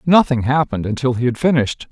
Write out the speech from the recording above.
Nothing happened until he had finished.